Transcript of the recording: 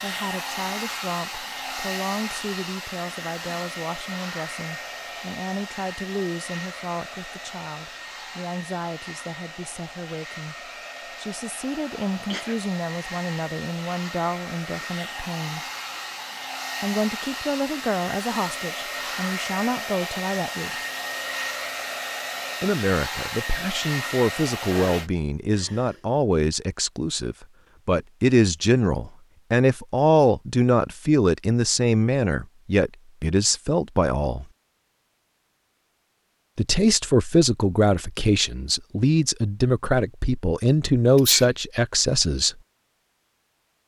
I had a childish romp, prolonged to see the details of Idella's washing and dressing, and Annie tried to lose, in her frolic with the child, the anxieties that had beset her waking. She succeeded in confusing them with one another in one dull, indefinite pain. "I'm going to keep your little girl as a hostage, and you shall not go till I let you." In America, the passion for physical well-being is not always exclusive, but it is general, and if all do not feel it in the same manner, yet it is felt by all. The taste for physical gratifications leads a democratic people into no such excesses.